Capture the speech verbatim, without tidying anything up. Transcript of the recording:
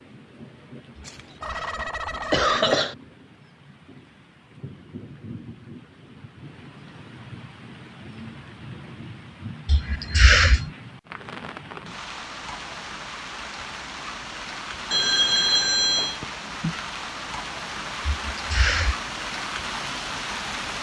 (no speech)